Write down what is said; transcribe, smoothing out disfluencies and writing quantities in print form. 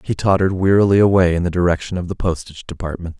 He tottered wearily away in the direction of the postage department.